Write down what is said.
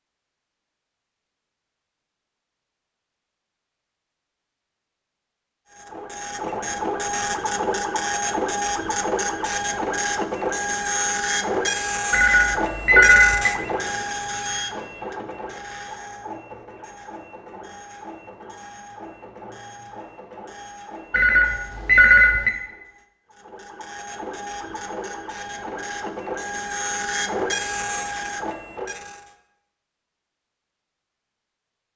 (no speech)